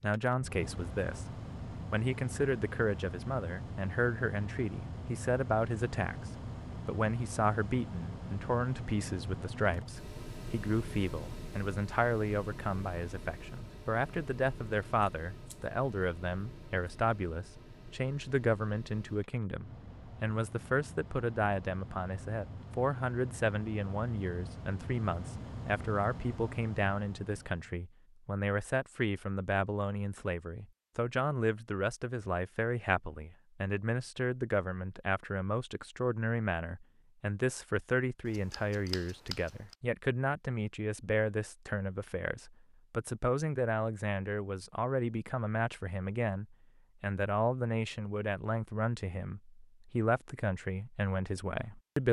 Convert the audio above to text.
Now John's case was this. When he considered the courage of his mother, and heard her entreaty, he set about his attacks. But when he saw her beaten, and torn to pieces with the stripes, he grew feeble, and was entirely overcome by his affections. For after the death of their father, the elder of them, Aristobulus, changed the government into a kingdom, and was the first that put a diadem upon his head. 471 years and 3 months after our people came down into this country, when they were set free from the Babylonian slavery. So John lived the rest of his life very happily, and administered the government after a most extraordinary manner, and this for 33 entire years together. Yet could not Demetrius bear this turn of affairs, but supposing that Alexander was already become a match for him again, and that all the nation would at length run to him, he left the country and went his way.